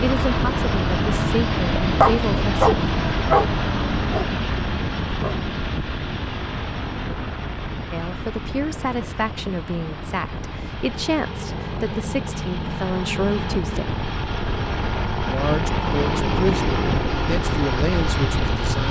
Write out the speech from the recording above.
It is impossible that this sacred and fatal festival for the pure satisfaction of being exact. It chanced that the 16th fell on Shrove Tuesday. Large ports prisoners against the alliance which was designed